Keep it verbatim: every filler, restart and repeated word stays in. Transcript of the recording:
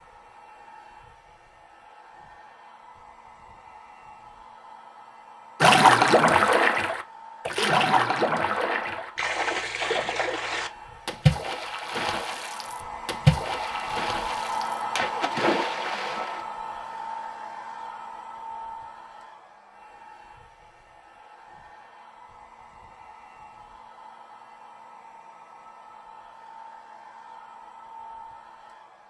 (no speech)